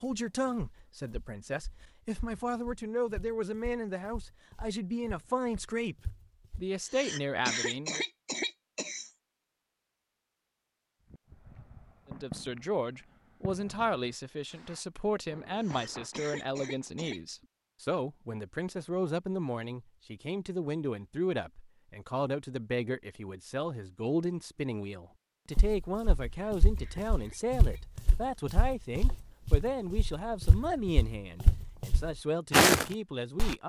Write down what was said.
"Hold your tongue," said the princess. "If my father were to know that there was a man in the house, I should be in a fine scrape." The estate near Aberdeen of Sir George was entirely sufficient to support him and my sister in elegance and ease. So, when the princess rose up in the morning, she came to the window and threw it up, and called out to the beggar if he would sell his golden spinning wheel. "To take one of our cows into town and sell it. That's what I think, for then we shall have some money in hand, and such well-to-do people as we are.